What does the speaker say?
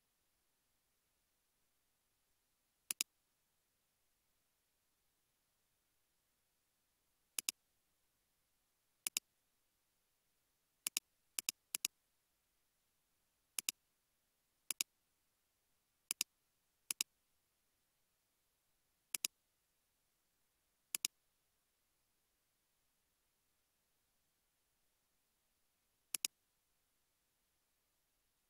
(no speech)